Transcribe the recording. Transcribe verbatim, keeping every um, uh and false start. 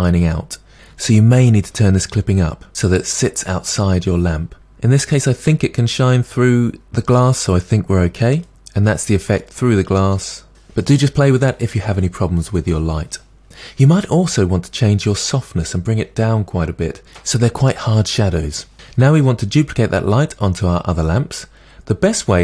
shining out. So you may need to turn this clipping up so that it sits outside your lamp. In this case, I think it can shine through the glass, so I think we're okay. And that's the effect through the glass. But do just play with that if you have any problems with your light. You might also want to change your softness and bring it down quite a bit, so they're quite hard shadows. Now we want to duplicate that light onto our other lamps. The best way